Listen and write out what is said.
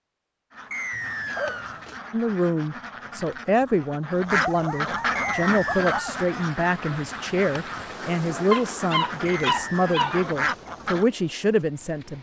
in the room, so everyone heard the blunder. General Phillips straightened back in his chair, and his little son gave a smothered giggle, for which he should have been sent to